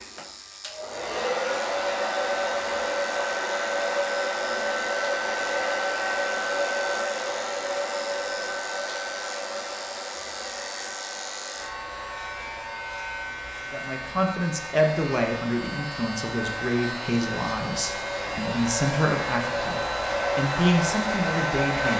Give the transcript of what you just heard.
But my confidence ebbed away under the influence of those grave hazel eyes, and in the center of Africa, and being something of a daydreamer,